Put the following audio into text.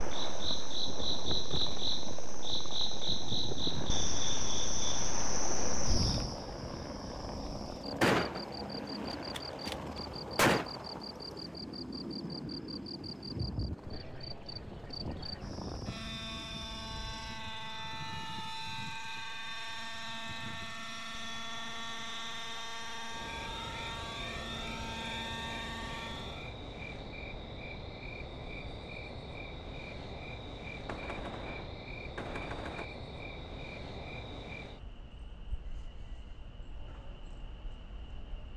(no speech)